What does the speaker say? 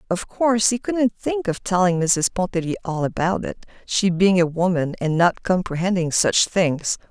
Of course, he couldn't think of telling Mrs. Pontellier all about it, she being a woman and not comprehending such things,